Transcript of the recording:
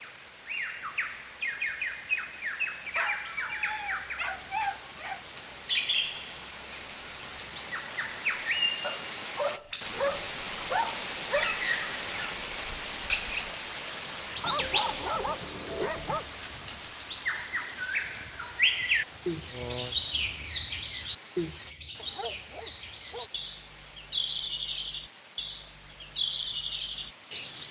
(no speech)